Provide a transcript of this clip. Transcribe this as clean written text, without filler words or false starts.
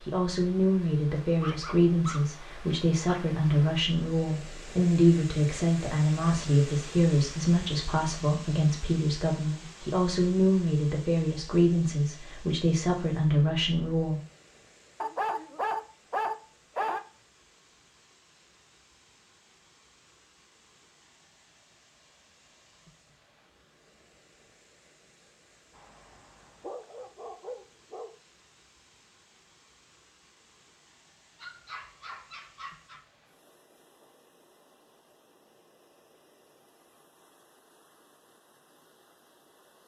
He also enumerated the various grievances which they suffered under Russian rule, and endeavored to excite the animosity of his hearers as much as possible against Peter's government. He also enumerated the various grievances which they suffered under Russian rule.